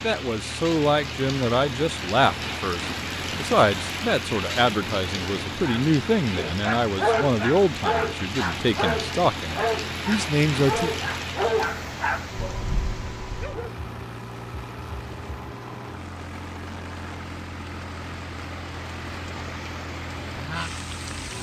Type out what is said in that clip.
That was so like Jim that I just laughed at first. Besides, that sort of advertising was a pretty new thing then, and I was one of the old-timers who didn't take any stock in it. These names are too...